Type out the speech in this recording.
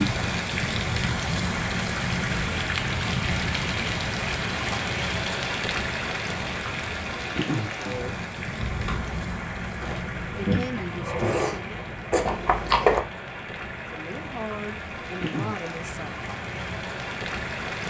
It can be distracting. The main hard and the bottom is soft.